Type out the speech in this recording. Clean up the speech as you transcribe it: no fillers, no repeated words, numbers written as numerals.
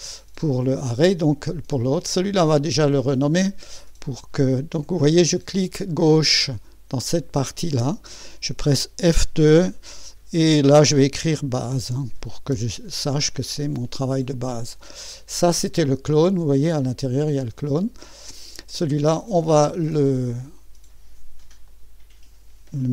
pour le array, donc pour l'autre. Celui-là, on va déjà le renommer pour que... Donc vous voyez, je clique gauche dans cette partie-là, je presse F2 et là je vais écrire base pour que je sache que c'est mon travail de base. Ça c'était le clone, vous voyez à l'intérieur il y a le clone. Celui-là on va le